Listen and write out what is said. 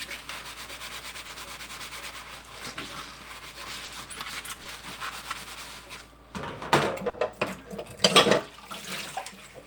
(no speech)